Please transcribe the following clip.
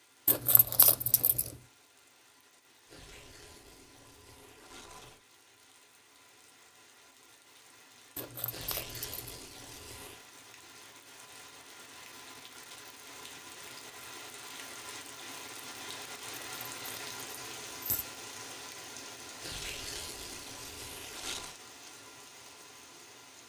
(no speech)